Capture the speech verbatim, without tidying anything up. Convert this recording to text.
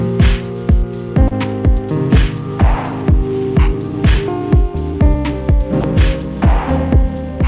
(no speech)